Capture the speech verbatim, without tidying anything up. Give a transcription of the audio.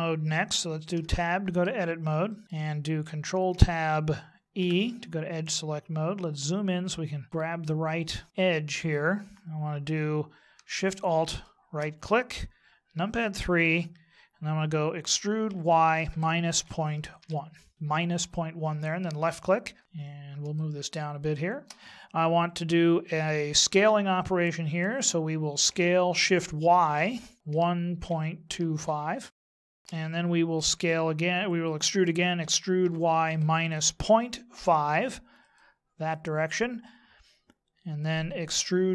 mode next. So let's do tab to go to edit mode and do control tab E to go to edge select mode. Let's zoom in so we can grab the right edge here. I want to do shift alt right click, numpad three, and then I'm going to go extrude Y minus zero point one. Minus zero point one there, and then left click, and we'll move this down a bit here. I want to do a scaling operation here, so we will scale shift Y one point two five. And then we will scale again, we will extrude again, extrude Y minus zero point five, that direction. And then extrude